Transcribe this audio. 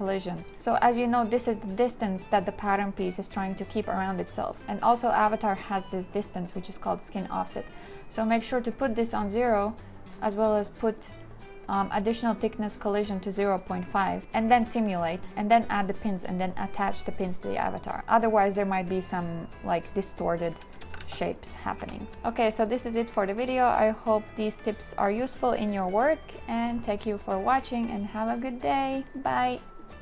collision. So as you know, this is the distance that the pattern piece is trying to keep around itself. And also Avatar has this distance, which is called skin offset. So make sure to put this on 0, as well as put additional thickness collision to 0.5, and then simulate, and then add the pins, and then attach the pins to the avatar. Otherwise there might be some like distorted shapes happening. Okay, so this is it for the video. I hope these tips are useful in your work, and thank you for watching, and have a good day. Bye.